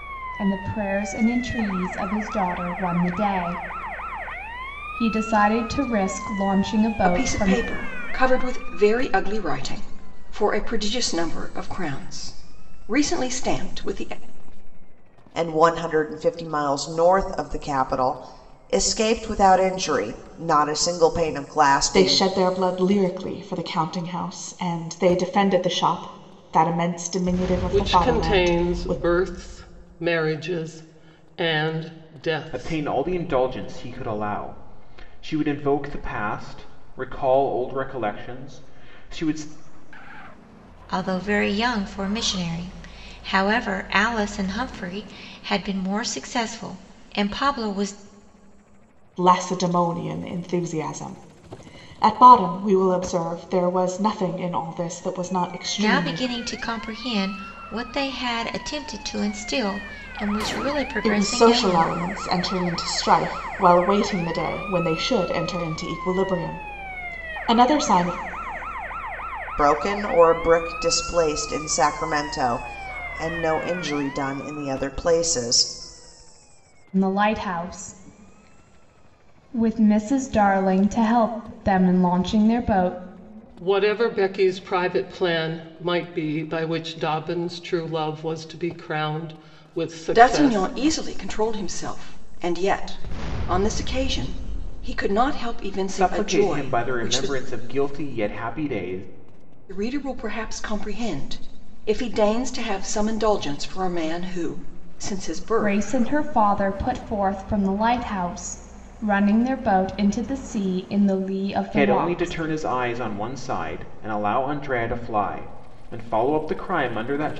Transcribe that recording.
and the prayers and entreaties of his daughter won the day. He decided to risk launching a boat. A piece of paper covered with very ugly writing for a prodigious number of crowns, recently stamped with the... And 150 miles north of the capital, escaped without injury, not a single pane of glass. They shed their blood lyrically for the counting house, and they defended the shop, that immense diminutive of the fatherland, which contains births, marriages, and deaths. Obtained all the indulgence he could allow. She would invoke the past, recall old recollections. She would... Although very young for a missionary. However, Alice and Humphrey had been more successful, and Pablo was Lacedaemonian enthusiasm. At bottom, we will observe, there was nothing in all this that was not extremely... Now beginning to comprehend what they had attempted to instill, and was really progressing... It was social elements entering into strife, while awaiting the day when they should enter into equilibrium. Another sign of... Broken or a brick displaced in Sacramento, and no injury done in the other places. In the lighthouse, with Mrs. Darling to help them in launching their boat. Whatever Becky's private plan might be by which Dobbin's true love was to be crowned with success. D'Artagnan easily controlled himself, and yet, on this occasion, he could not help evincing a joy him by the remembrance of guilty yet happy days. The reader will perhaps comprehend, if he deigns to have some indulgence for a man who, since his birth... Grace and her father put forth from the lighthouse, running their boat into the sea in the lee of the rocks. He had only to turn his eyes on one side and allow Andrea to fly, and follow up the crime under that...